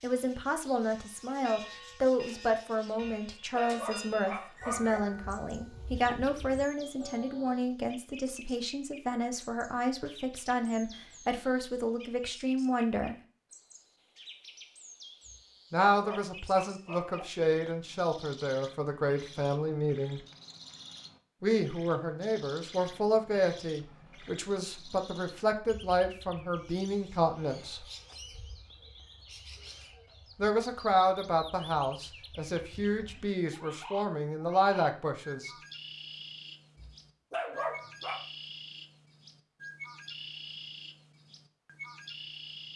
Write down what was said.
It was impossible not to smile, though it was but for a moment. Charles's mirth was melancholy. He got no further in his intended warning against the dissipations of Venice, for her eyes were fixed on him, at first with a look of extreme wonder. Now there was a pleasant look of shade and shelter there for the great family meeting. We, who were her neighbors, were full of gaiety, which was but the reflected light from her beaming countenance. There was a crowd about the house, as if huge bees were swarming in the lilac bushes.